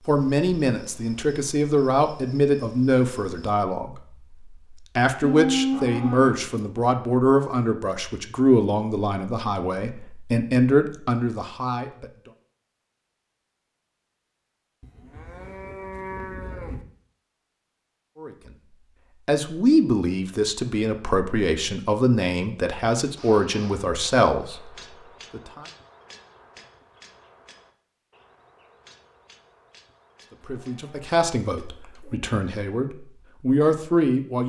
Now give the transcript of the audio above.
For many minutes, the intricacy of the route admitted of no further dialogue, after which they emerged from the broad border of underbrush which grew along the line of the highway and entered under the high but dark. As we believe this to be an appropriation of the name that has its origin with ourselves, the privilege of the casting vote, returned Hayward. We are 3 while